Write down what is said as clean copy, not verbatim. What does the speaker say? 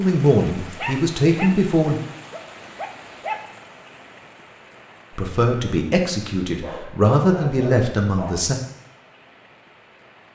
The morning he was taken before preferred to be executed rather than be left among the